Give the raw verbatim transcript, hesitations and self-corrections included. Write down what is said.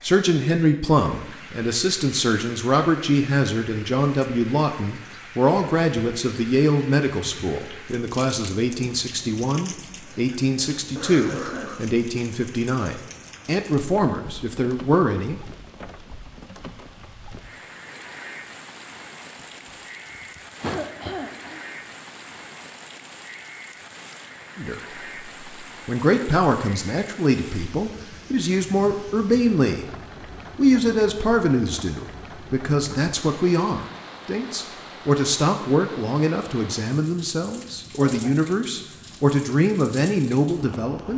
Surgeon Henry Plum and assistant surgeons Robert G. Hazard and John W. Lawton were all graduates of the Yale Medical School in the classes of eighteen sixty-one, eighteen sixty-two, and eighteen fifty-nine. And reformers, if there were any. When great power comes naturally to people, it is used more urbanely. We use it as parvenus do, because that's what we are, thinks? Or to stop work long enough to examine themselves, or the universe, or to dream of any noble development.